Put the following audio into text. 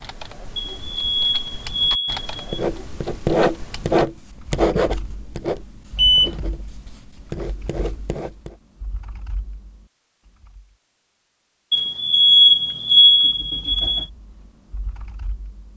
(no speech)